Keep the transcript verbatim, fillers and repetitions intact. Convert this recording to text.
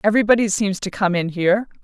Everybody seems to come in here